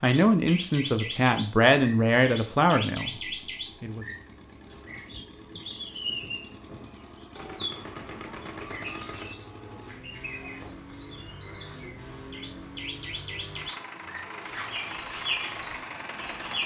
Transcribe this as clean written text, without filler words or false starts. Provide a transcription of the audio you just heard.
I know an instance of a cat bred and reared at a flour mill. It was